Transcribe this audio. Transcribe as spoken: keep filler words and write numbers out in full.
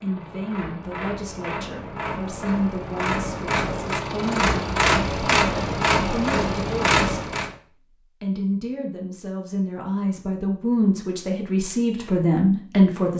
In vain the legislature, foreseeing the wants which as his own man had committed divorce, and endeared themselves in their eyes by the wounds which they had received for them and for the